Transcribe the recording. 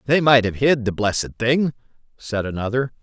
"They might have hid the blessed thing," said another.